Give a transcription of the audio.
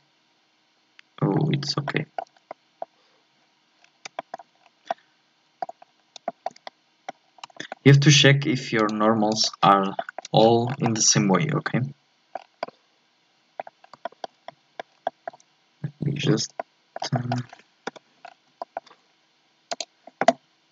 Oh, it's okay. You have to check if your normals are all in the same way, okay? Let me just